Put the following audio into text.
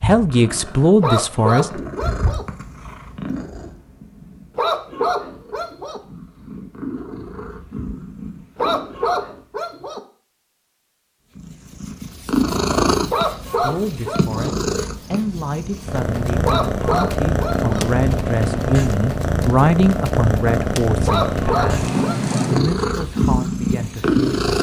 Helgi explored this forest and lighted suddenly on a party of red-dressed women riding upon red horses. The minstrel's heart began to feel